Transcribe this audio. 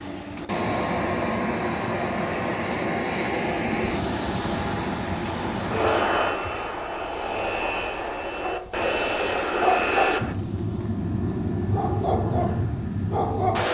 (no speech)